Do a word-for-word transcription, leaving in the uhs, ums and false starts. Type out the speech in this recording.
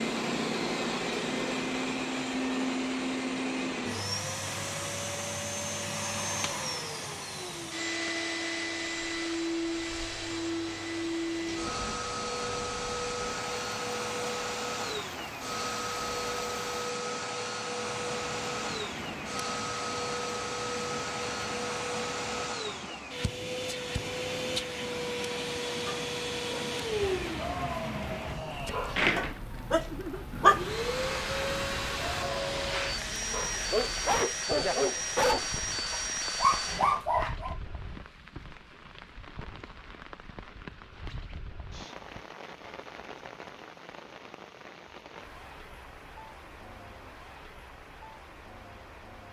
(no speech)